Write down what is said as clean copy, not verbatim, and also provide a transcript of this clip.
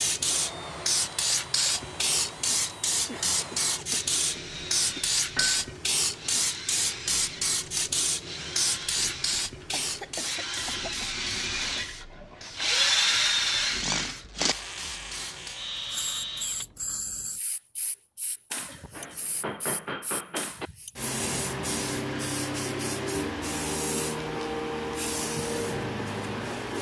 (no speech)